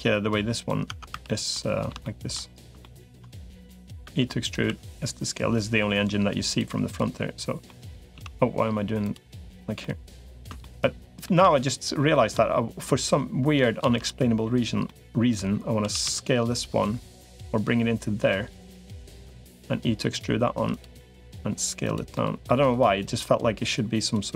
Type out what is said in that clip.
the way this one is like this. E to extrude, S to scale. This is the only engine that you see from the front there. So, oh, why am I doing like here? But now I just realized that for some weird, unexplainable reason, I want to scale this one or bring it into there, and E to extrude that one and scale it down. I don't know why. It just felt like it should be some sort